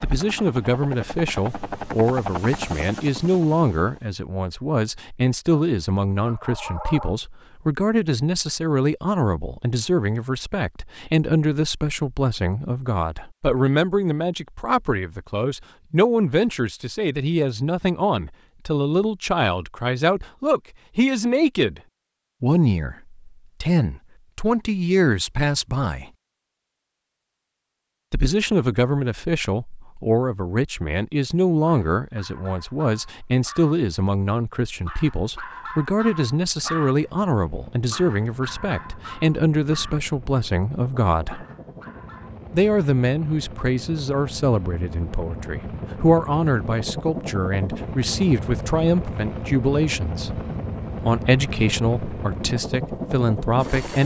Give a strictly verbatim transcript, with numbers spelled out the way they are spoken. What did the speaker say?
The position of a government official or of a rich man is no longer, as it once was and still is among non-Christian peoples, regarded as necessarily honorable and deserving of respect, and under the special blessing of God. But remembering the magic property of the clothes, no one ventures to say that he has nothing on, till a little child cries out, "Look, he is naked!" One year, ten, twenty years pass by. The position of a government official or of a rich man is no longer, as it once was and still is among non-Christian peoples, regarded as necessarily honorable and deserving of respect, and under the special blessing of God. They are the men whose praises are celebrated in poetry, who are honored by sculpture and received with triumphant jubilations. On educational, artistic, philanthropic, and